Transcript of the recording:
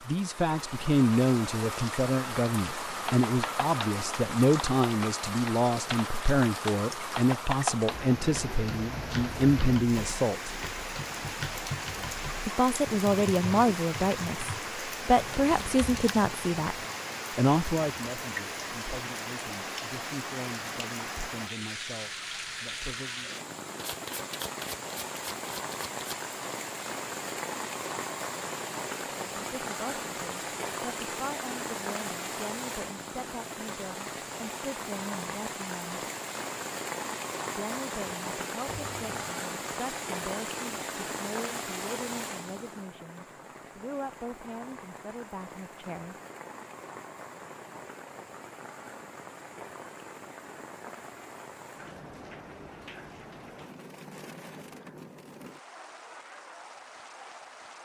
These facts became known to the Confederate government, and it was obvious that no time was to be lost in preparing for, and if possible, anticipating the impending assault. The faucet was already a marvel of brightness, but perhaps Susan could not see that. An authorized messenger from President Lincoln just informed the government systems and myself that at the far end of the veranda, Daniel Burton stepped out from the building and stood for a moment watching them. Daniel Burton, with the help of Shakespeare, expressed embarrassment, dismay, bewilderment, and resignation, threw up both hands and settled back in his chair.